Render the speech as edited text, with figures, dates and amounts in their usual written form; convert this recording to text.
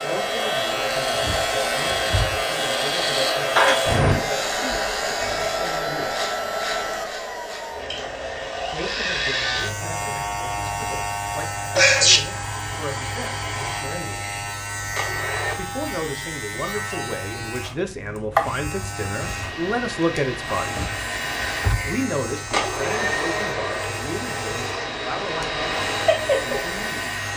Before noticing the wonderful way in which this animal finds its dinner, let us look at its body. We notice the same open bark